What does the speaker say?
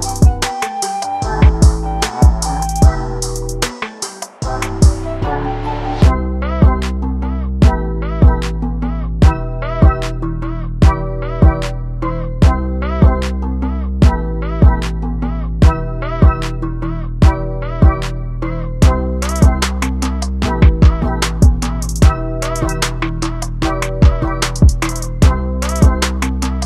(no speech)